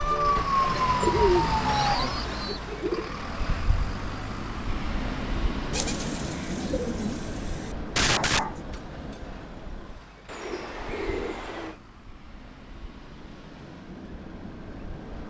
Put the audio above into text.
(no speech)